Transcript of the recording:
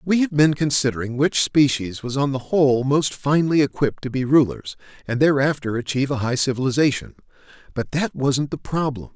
We have been considering which species was on the whole most finely equipped to be rulers, and thereafter achieve a high civilization. But that wasn't the problem.